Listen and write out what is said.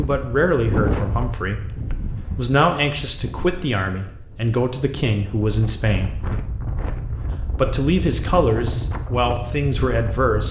who but rarely heard from Humphrey, was now anxious to quit the army and go to the king who was in Spain. But to leave his colors while things were adverse